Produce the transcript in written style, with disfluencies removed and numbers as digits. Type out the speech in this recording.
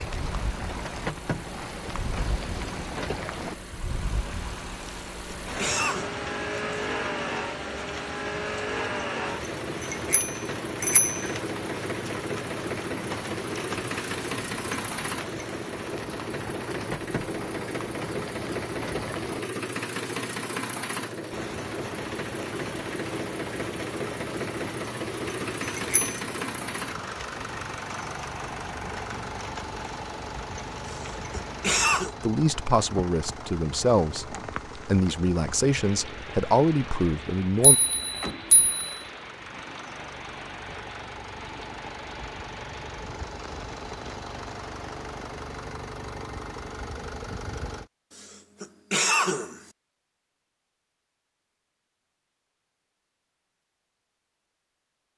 The least possible risk to themselves, and these relaxations had already proved an enormous.